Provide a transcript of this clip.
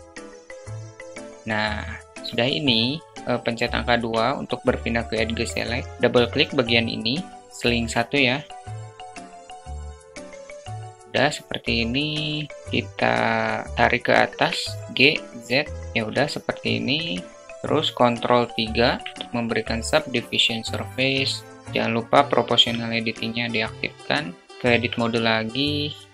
Nah, sudah ini, pencet angka 2 untuk berpindah ke Edge Select. Double klik bagian ini, seling 1 ya. Udah seperti ini, kita tarik ke atas, G, Z, ya udah seperti ini. Terus Ctrl 3 untuk memberikan subdivision surface. Jangan lupa proportional editingnya diaktifkan. Ke edit mode lagi,